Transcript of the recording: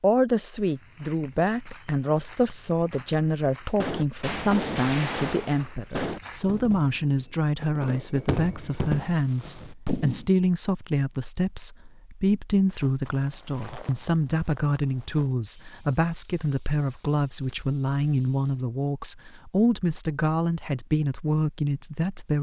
All the suite drew back, and Rostov saw the general talking for some time to the emperor. So the Marchioness dried her eyes with the backs of her hands, and stealing softly up the steps, peeped in through the glass door. Some dapper gardening tools, a basket and a pair of gloves which were lying in one of the walks, old Mr. Garland had been at work in it that very